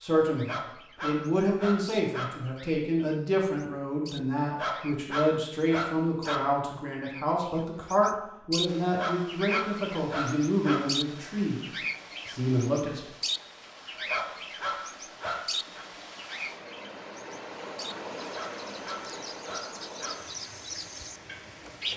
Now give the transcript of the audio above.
Certainly. It would have been safer to have taken a different road than that which led straight from the corral to Granite House, but the cart would have met with great difficulties in moving under the tree. Seaman looked at